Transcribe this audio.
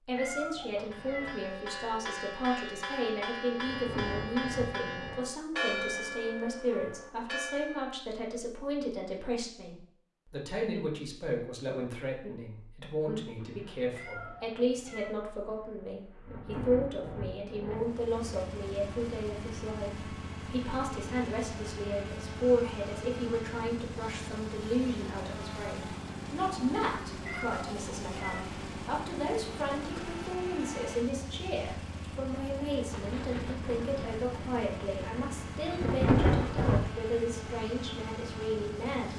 Ever since she had informed me of Eustace's departure to Spain, I had been eager for more news of him, for something to sustain my spirits, after so much that had disappointed and depressed me. The tone in which he spoke was low and threatening. It warned me to be careful. At least he had not forgotten me. He thought of me, and he mourned the loss of me every day of his life. He passed his hand restlessly over his forehead, as if he were trying to brush some delusion out of his brain. "Not mad!" cried Mrs. McCallum. "After those frantic performances in his chair." From my amazement, and to think it over quietly, I must still venture to doubt whether this strange man is really mad